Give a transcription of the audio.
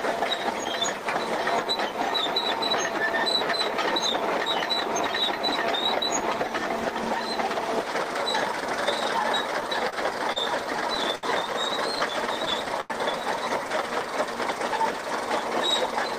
(no speech)